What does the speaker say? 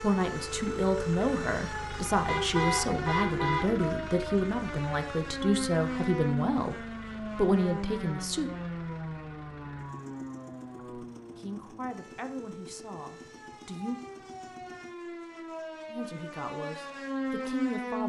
Poor Knight was too ill to know her. Besides, she was so ragged and dirty that he would not have been likely to do so had he been well. But when he had taken the soup, he inquired of everyone he saw, "Do you?" The answer he got was, "The king your father